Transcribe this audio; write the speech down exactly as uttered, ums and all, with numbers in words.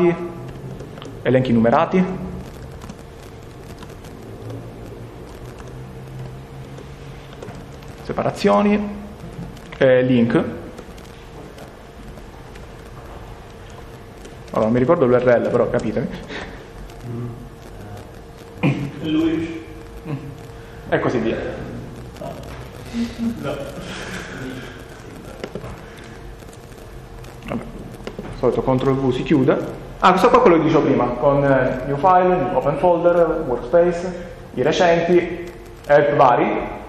elenchi numerati. Separazioni, eh, link. Allora, non mi ricordo l'U R L, però capitemi. Lui. E così via. No. Vabbè. Solito control V si chiude. Ah, questo qua è quello che dicevo prima, con eh, new file, new open folder, workspace, i recenti, help vari.